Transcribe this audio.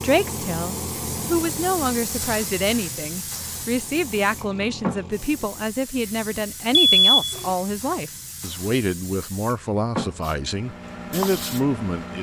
Drakestail, who was no longer surprised at anything, received the acclamations of the people as if he had never done anything else all his life. Is weighted with more philosophizing, and its movement